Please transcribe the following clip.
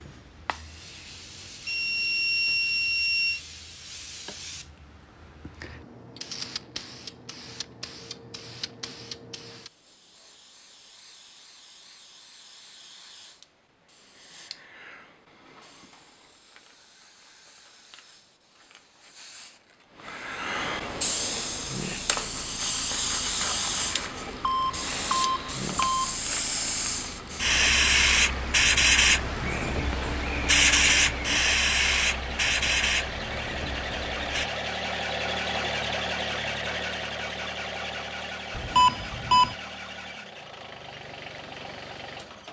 (no speech)